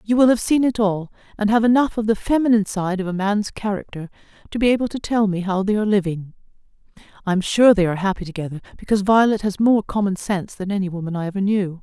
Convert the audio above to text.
You will have seen it all, and have enough of the feminine side of a man's character to be able to tell me how they are living. I'm sure they are happy together, because Violet has more common sense than any woman I ever knew.